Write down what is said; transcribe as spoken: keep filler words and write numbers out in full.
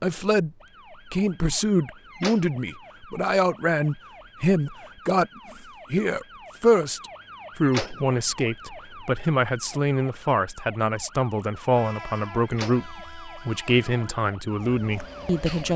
I fled. Cain pursued, wounded me, but I outran him, got here first. True, one escaped, but him I had slain in the forest had not I stumbled and fallen upon a broken root, which gave him time to elude me.